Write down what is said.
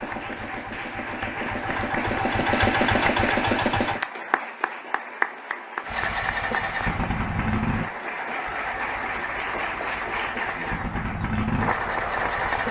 (no speech)